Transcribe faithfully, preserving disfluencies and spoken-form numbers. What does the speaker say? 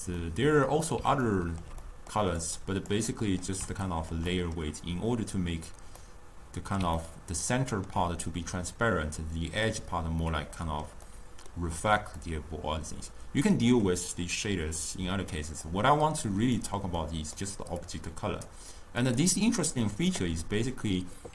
So there are also other colors, but basically just the kind of layer weight in order to make the kind of the center part to be transparent, the edge part more like kind of reflective or other things. You can deal with these shaders in other cases. What I want to really talk about is just the object color. And uh, this interesting feature is basically